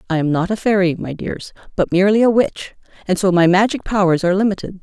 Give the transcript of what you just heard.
I am not a fairy, my dears, but merely a witch, and so my magic powers are limited.